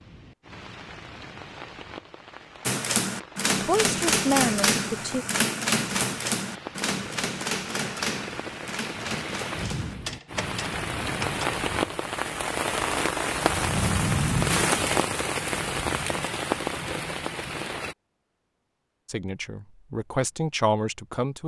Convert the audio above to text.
Boisterous merriment of the two. Signature, requesting Chalmers to come to